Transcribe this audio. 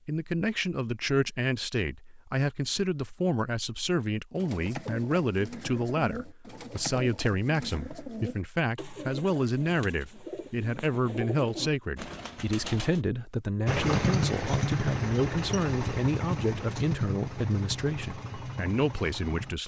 In the connection of the church and state, I have considered the former as subservient only and relative to the latter, a salutary maxim, if in fact, as well as in narrative, it had ever been held sacred. It is contended that the National Council ought to have no concern with any object of internal administration, and no place in which to